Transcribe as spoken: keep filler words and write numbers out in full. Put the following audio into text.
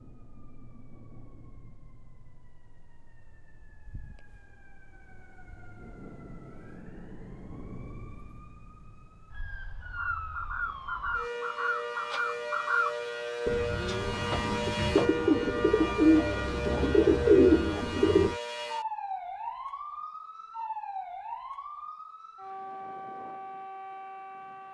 (no speech)